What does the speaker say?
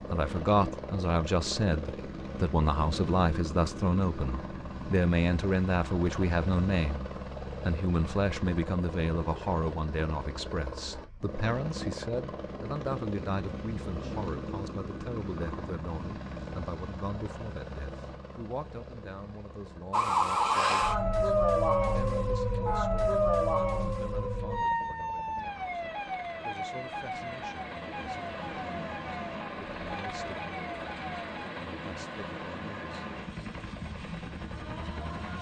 And I forgot, as I have just said, that when the house of life is thus thrown open, there may enter in that for which we have no name, and human flesh may become the veil of a horror one dare not express. The parents, he said, had undoubtedly died of grief and horror caused by the terrible death of their daughter, and by what had gone before that death. We walked up and down one of those long and There's a sort of fascination in this